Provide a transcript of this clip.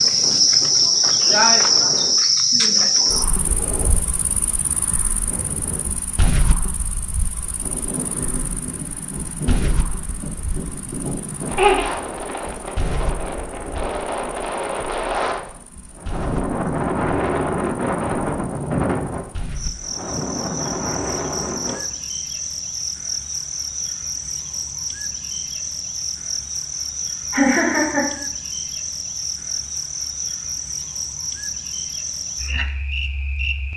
(no speech)